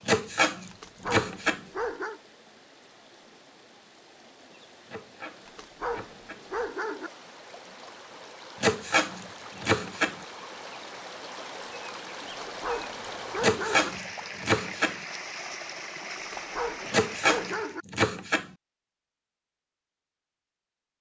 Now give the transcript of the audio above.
(no speech)